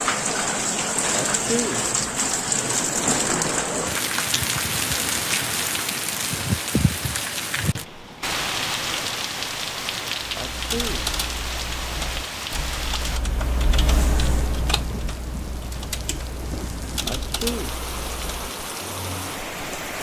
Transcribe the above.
(no speech)